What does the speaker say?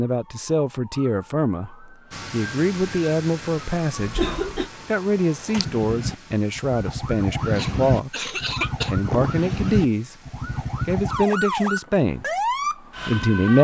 about to sail for Tierra Firma. He agreed with the admiral for a passage, got ready his sea stores and his shroud of Spanish grass cloth, and embarking at Cadiz, gave his benediction to Spain, until they met